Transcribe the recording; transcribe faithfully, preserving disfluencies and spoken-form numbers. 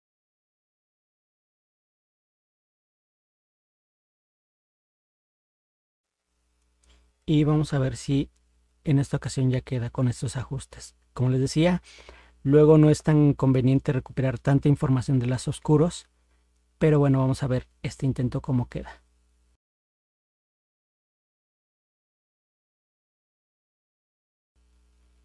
Y vamos a ver si en esta ocasión ya queda con estos ajustes. Como les decía, luego no es tan conveniente recuperar tanta información de las oscuros, pero bueno, vamos a ver este intento cómo queda.